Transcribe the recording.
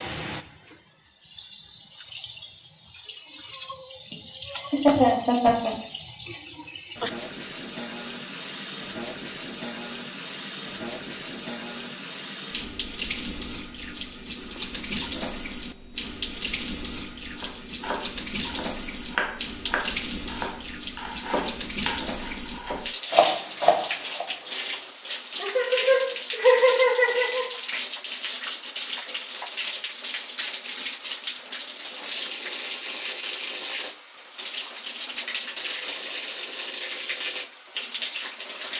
(no speech)